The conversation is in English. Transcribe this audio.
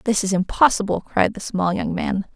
"This is impossible," cried the small young man.